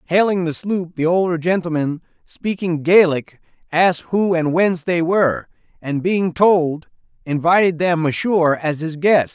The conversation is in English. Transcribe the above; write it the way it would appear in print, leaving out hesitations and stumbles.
Hailing the sloop, the older gentleman, speaking Gaelic, asked who and whence they were, and being told, invited them ashore as his guests.